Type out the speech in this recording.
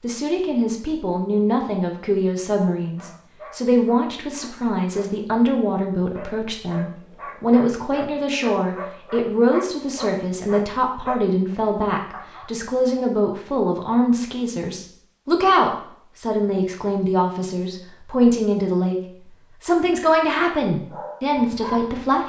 The Su dic and his people knew nothing of Coo ee oh's submarines, so they watched with surprise as the underwater boat approached them. When it was quite near the shore it rose to the surface and the top parted and fell back, disclosing a boat full of armed Skeezers. "Look out!" suddenly exclaimed the officers, pointing into the lake. "Something's going to happen!" "Intends to fight the Flatheads?"